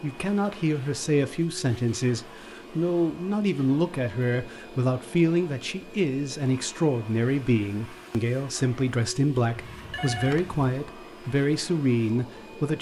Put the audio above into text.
You cannot hear her say a few sentences, no, not even look at her, without feeling that she is an extraordinary being. Gail, simply dressed in black, was very quiet, very serene, with a